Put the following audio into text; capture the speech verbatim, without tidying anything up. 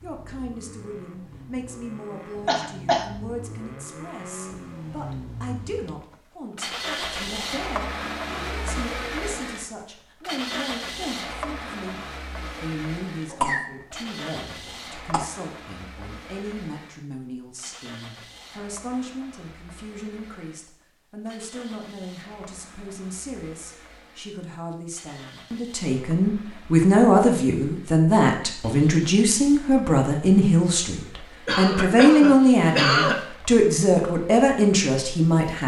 Your kindness to William makes me more obliged to you than words can express. But I do not want to let go. Please listen to such. No, no, don't think of me. He knew his uncle too well to consult him on any matrimonial scheme. Her astonishment and confusion increased, and though still not knowing how to suppose him serious, she could hardly stand. Undertaken with no other view than that of introducing her brother in Hill Street, and prevailing on the Admiral to exert whatever interest he might have